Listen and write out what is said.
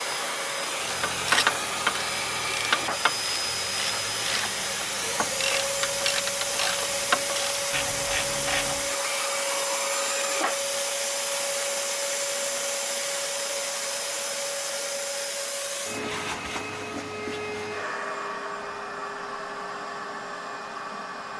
(no speech)